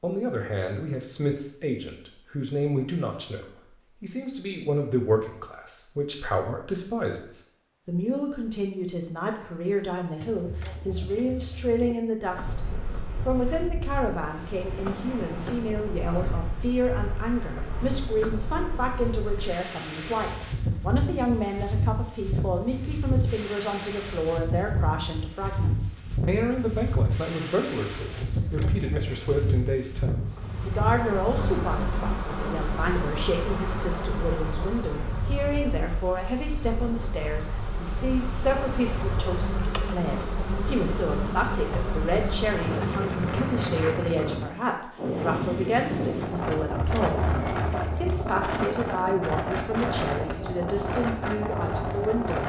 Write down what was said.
On the other hand, we have Smith's agent, whose name we do not know. He seems to be one of the working class, which Powhart despises. The mule continued his mad career down the hill, his reins trailing in the dust. From within the caravan came inhuman female yells of fear and anger. Miss Green sank back into her chair suddenly white. One of the young men let a cup of tea fall neatly from his fingers onto the floor and there crash into fragments. I entered the bank last night with burglar tools, repeated Mr. Swift in dazed tones. The gardener also bounded back with a yell of anger, shaking his fist at William's window. Hearing, therefore, a heavy step on the stairs, he seized several pieces of toast and fled. He was so emphatic that the red cherries that hung coquettishly over the edge of her hat rattled against it as though in applause. Kit's fascinated eye wandered from the cherries to the distant view out of the window.